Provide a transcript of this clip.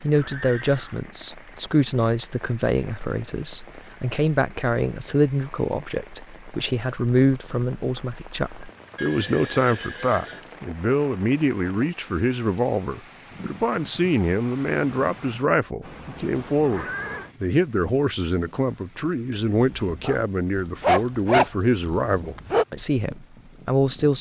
He noted their adjustments, scrutinised the conveying apparatus, and came back carrying a cylindrical object which he had removed from an automatic chuck. There was no time for thought, and Bill immediately reached for his revolver. But upon seeing him, the man dropped his rifle and came forward. They hid their horses in a clump of trees and went to a cabin near the ford to wait for his arrival. I see him, and will still